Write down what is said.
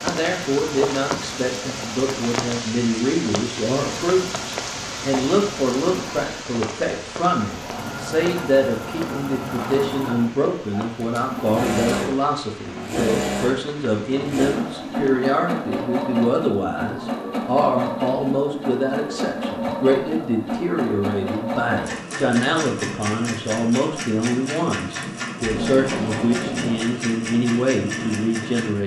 I therefore did not expect that the book would have many readers or approvers, and looked for little practical effect from it, save that of keeping the tradition unbroken of what I call their philosophy. Those persons of any mental superiority who do otherwise are, almost without exception, greatly deteriorated by it, which I now look upon as almost the only ones, the assertion of which tends in any way to regenerate